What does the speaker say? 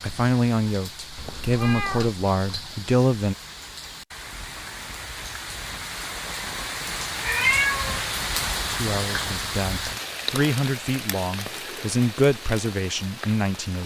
I finally unyoked, gave him a quart of lard, a dill of vinegar. "2 hours was dead. 300 feet long, was in good preservation in 1902.